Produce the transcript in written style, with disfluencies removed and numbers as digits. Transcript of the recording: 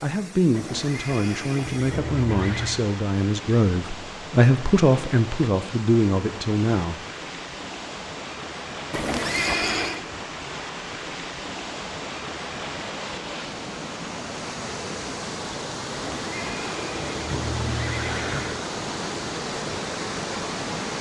I have been for some time trying to make up my mind to sell Diana's Grove. I have put off and put off the doing of it till now.